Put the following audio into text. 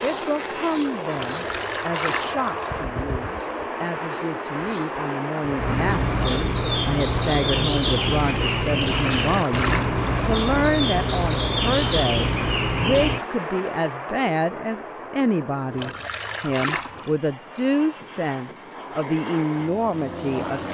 It will come then as a shock to you, as it did to me on the morning after I had staggered home with Bronte's 17 volumes, to learn that on her day Wiggs could be as bad as anybody, him with a due sense of the enormity of